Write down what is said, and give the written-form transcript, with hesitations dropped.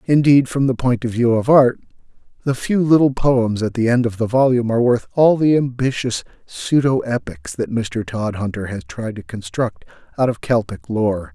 Indeed, from the point of view of art, the few little poems at the end of the volume are worth all the ambitious pseudo-epics that Mr. Todhunter has tried to construct out of Celtic lore.